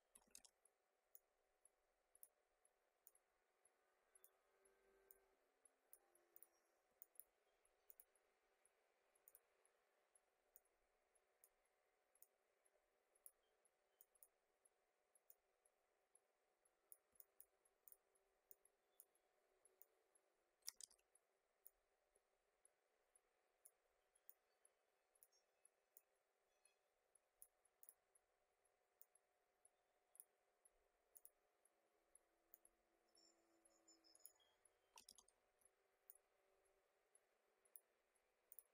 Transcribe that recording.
(no speech)